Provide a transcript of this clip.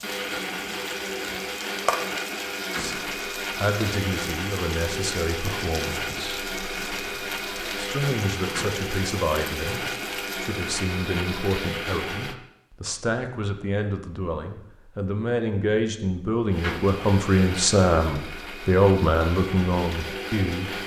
Add the dignity of a necessary performance. Strange that such a piece of idea should have seemed an important errand. The stack was at the end of the dwelling, and the men engaged in building it were Humphrey and Sam, the old man looking on, Hugh,